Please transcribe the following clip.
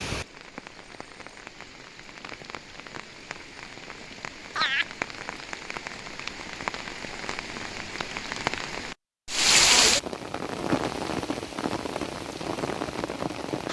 (no speech)